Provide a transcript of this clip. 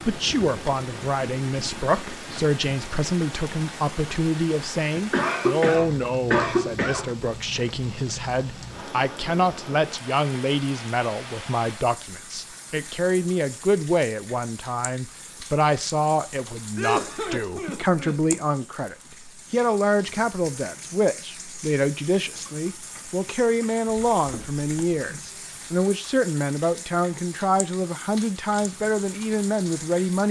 But you are fond of riding, Miss Brooke, Sir James presently took an opportunity of saying. No, no, said Mr. Brooke, shaking his head. I cannot let young ladies meddle with my documents. It carried me a good way at one time, but I saw it would not do. Comfortably on credit. He had a large capital debt, which, laid out judiciously, will carry a man along for many years, and in which certain men about town contrive to live 100 times better than even men with ready money.